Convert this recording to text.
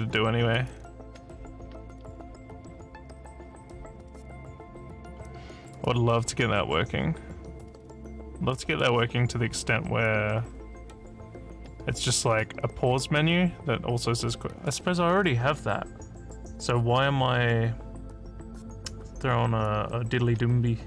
to do anyway. I would love to get that working. Love to get that working to the extent where it's just like a pause menu that also says quick. I suppose I already have that. So why am I throwing a diddly doomby?